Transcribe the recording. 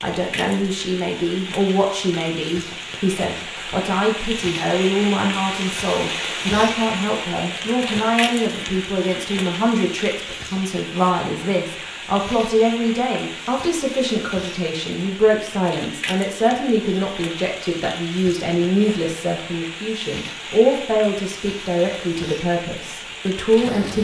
I don't know who she may be or what she may be, he said, but I pity her with all my heart and soul, and I can't help her, nor can I any of the people against whom 100 tricks become so dry as this are plotted every day. After sufficient cogitation, he broke silence, and it certainly could not be objected that he used any needless circumlocution, or failed to speak directly to the purpose. The tall, empty